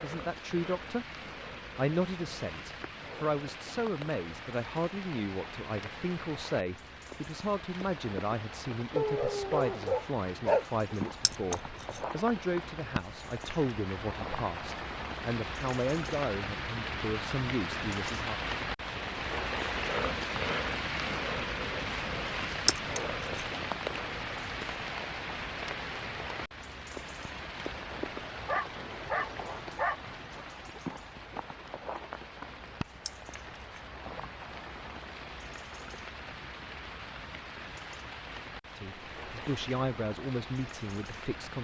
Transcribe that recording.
Isn't that true, Doctor? I nodded assent, for I was so amazed that I hardly knew what to either think or say. It was hard to imagine that I had seen him eat up his spiders and flies not 5 minutes before. As I drove to the house, I told him of what had passed, and of how my own diary had come to be of some use through Mrs. Hart. His bushy eyebrows almost meeting with the fixed